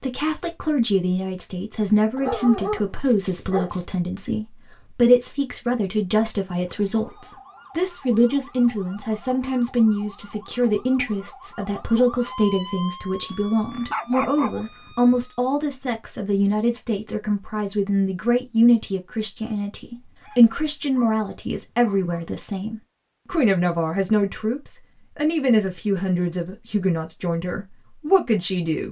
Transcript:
The Catholic clergy of the United States has never attempted to oppose this political tendency, but it seeks rather to justify its results. This religious influence has sometimes been used to secure the interests of that political state of things to which he belonged. Moreover, almost all the sects of the United States are comprised within the great unity of Christianity, and Christian morality is everywhere the same. Queen of Navarre has no troops, and even if a few hundreds of Huguenots joined her, what could she do?